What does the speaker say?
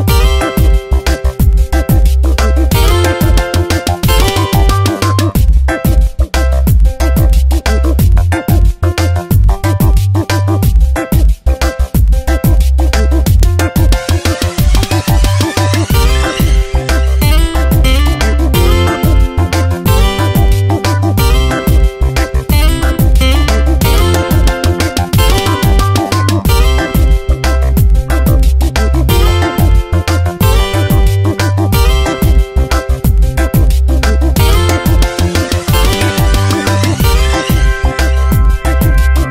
(no speech)